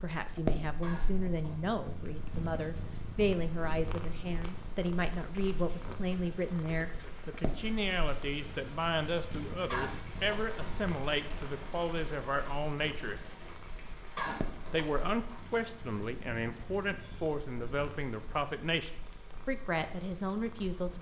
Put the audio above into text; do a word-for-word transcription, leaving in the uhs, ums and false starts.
Perhaps you may have one sooner than you know, breathed the mother, veiling her eyes with her hands, that he might not read what was plainly written there. The congenialities that bind us to others ever assimilate to the qualities of our own nature. They were unquestionably an important force in developing the prophet nation. Regret at his own refusal to